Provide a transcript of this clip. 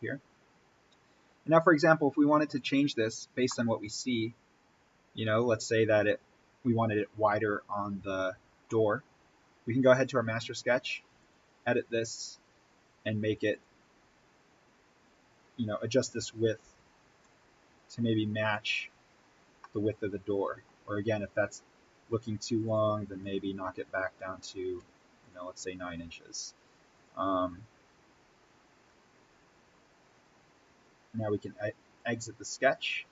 here. And now, for example, if we wanted to change this based on what we see, you know, let's say that we wanted it wider on the door, we can go ahead to our master sketch, edit this, and make it, you know, adjust this width to maybe match the width of the door. Or again, if that's looking too long, then maybe knock it back down to, you know, let's say 9 inches. Now we can exit the sketch